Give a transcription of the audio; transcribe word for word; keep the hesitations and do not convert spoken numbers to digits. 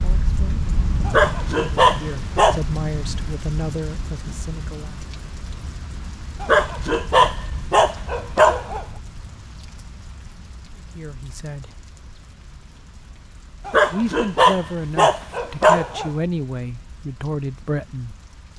Here, said Myers with another of his cynical laughs. Here, he said, we've been clever enough to catch you anyway, retorted Breton.